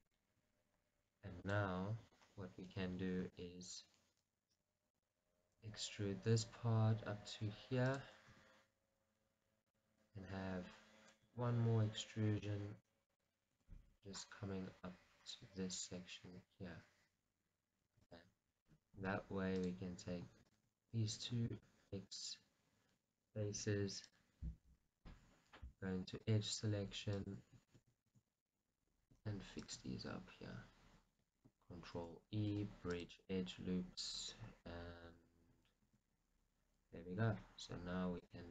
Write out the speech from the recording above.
And now what we can do is extrude this part up to here and have one more extrusion just coming up to this section here. Okay. That way we can take these two X faces, go into edge selection and fix these up here. Control E, bridge edge loops, and there we go. So now we can